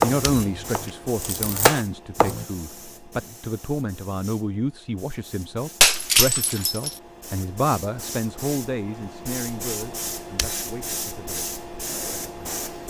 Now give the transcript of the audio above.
He not only stretches forth his own hands to take food, but to the torment of our noble youths he washes himself, dresses himself, and his barber spends whole days ensnaring birds and thus wastes the birds.